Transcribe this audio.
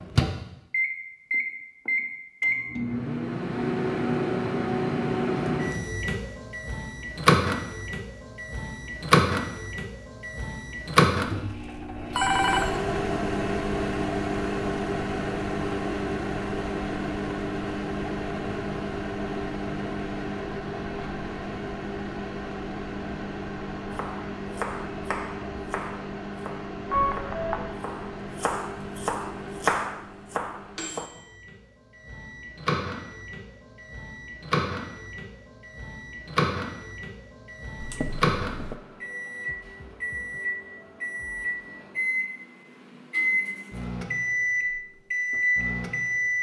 (no speech)